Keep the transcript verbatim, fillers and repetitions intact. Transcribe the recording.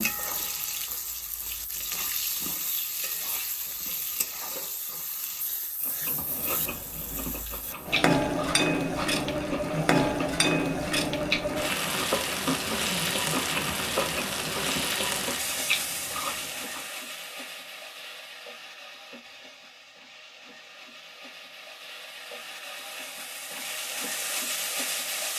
(no speech)